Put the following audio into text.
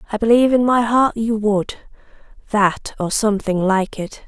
I believe in my heart you would. That or something like it.